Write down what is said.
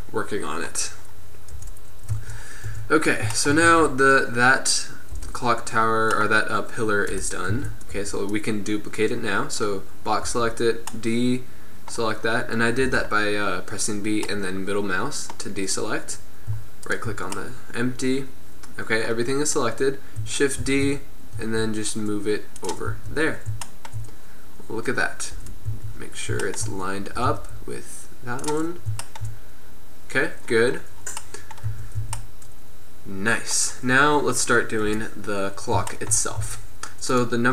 working on it. Okay, so now that clock tower, or that pillar is done. Okay, so we can duplicate it now. So box select it, deselect that, and I did that by pressing B and then middle mouse to deselect. Right click on the empty. Okay, everything is selected. Shift D and then just move it over there. Look at that. Make sure it's lined up with that one. Okay, good. Nice. Now let's start doing the clock itself. So the number